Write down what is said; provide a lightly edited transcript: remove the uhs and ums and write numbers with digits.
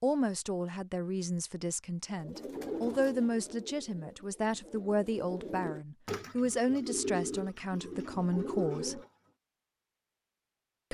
Almost all had their reasons for discontent, although the most legitimate was that of the worthy old baron, who was only distressed on account of the common cause.